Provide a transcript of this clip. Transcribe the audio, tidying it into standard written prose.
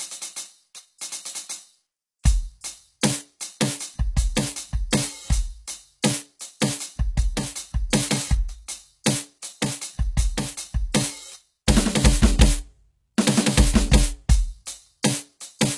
(no speech)